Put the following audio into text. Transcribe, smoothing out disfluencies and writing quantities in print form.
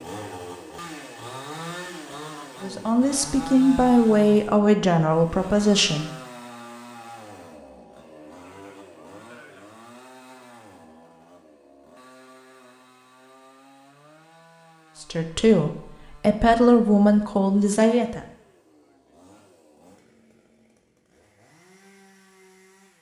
I was only speaking by way of a general proposition. Chapter 2. A peddler woman called Lizaveta.